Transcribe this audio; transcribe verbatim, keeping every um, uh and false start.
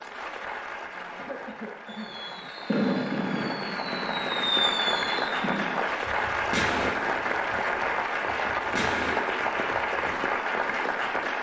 (no speech)